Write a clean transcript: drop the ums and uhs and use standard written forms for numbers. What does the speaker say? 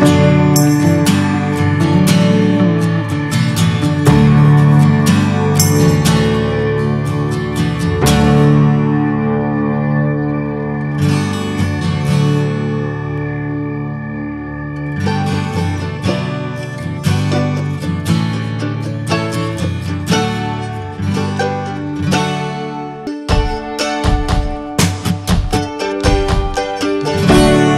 (no speech)